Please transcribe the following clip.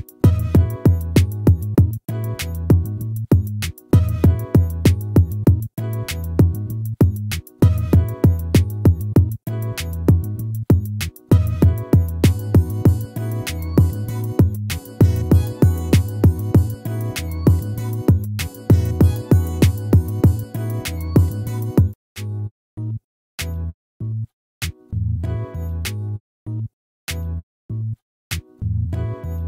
(no speech)